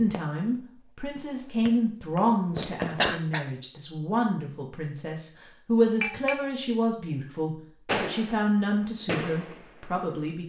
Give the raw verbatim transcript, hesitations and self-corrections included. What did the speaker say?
Meantime, princes came in throngs to ask in marriage this wonderful princess, who was as clever as she was beautiful, but she found none to suit her, probably because